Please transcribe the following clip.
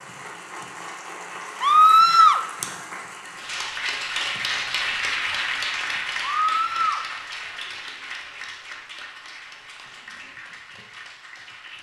(no speech)